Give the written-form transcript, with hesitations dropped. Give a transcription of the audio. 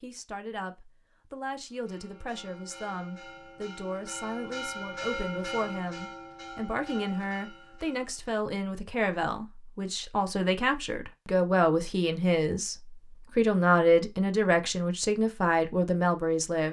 He started up. The latch yielded to the pressure of his thumb. The door silently swung open before him. Embarking in her, they next fell in with a caravel, which also they captured. Go well with he and his. Creedle nodded in a direction which signified where the Melburys lived.